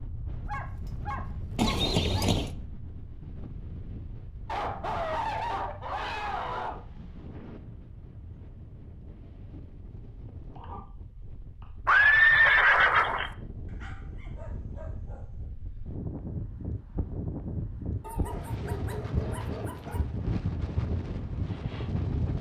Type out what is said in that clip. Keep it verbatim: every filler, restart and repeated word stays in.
(no speech)